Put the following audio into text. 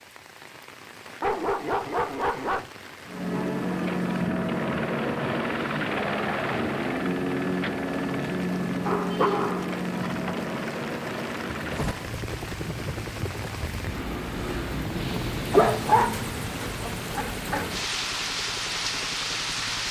(no speech)